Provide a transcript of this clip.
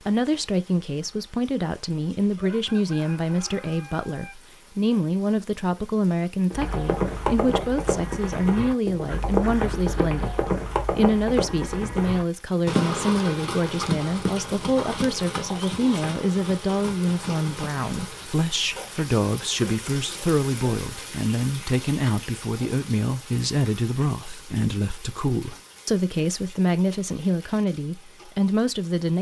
Another striking case was pointed out to me in the British Museum by Mr. A. Butler, namely one of the tropical American theclae, in which both sexes are nearly alike and wonderfully splendid. In another species, the male is colored in a similarly gorgeous manner, whilst the whole upper surface of the female is of a dull, uniform brown. Flesh for dogs should be first thoroughly boiled, and then taken out before the oatmeal is added to the broth, and left to cool. So the case with the magnificent Heliconidae, and most of the